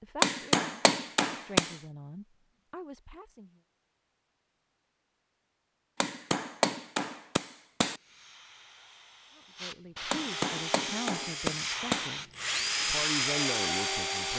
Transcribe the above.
The fact is, the stranger went on, I was passing here. Greatly pleased that his talents had been accepted. Parties unknown,